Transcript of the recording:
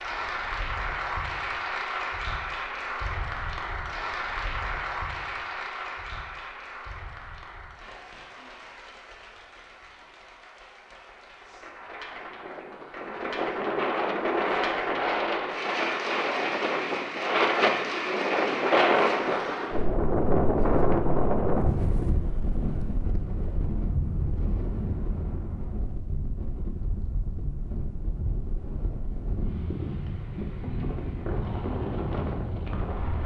(no speech)